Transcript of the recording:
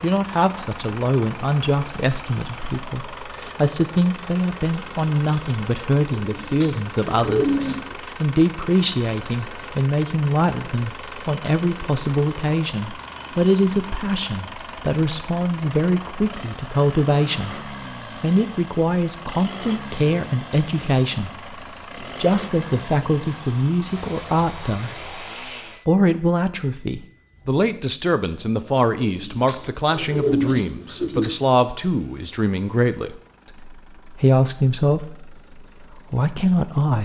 Do not have such a low and unjust estimate of people as to think they are bent on nothing but hurting the feelings of others, and depreciating and making light of them on every possible occasion. But it is a passion that responds very quickly to cultivation, and it requires constant care and education, just as the faculty for music or art does, or it will atrophy. The late disturbance in the Far East marked the clashing of the dreams, for the Slav too is dreaming greatly. He asked himself, why cannot I,